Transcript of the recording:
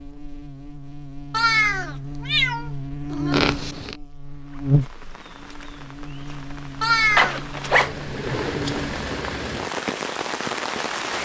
(no speech)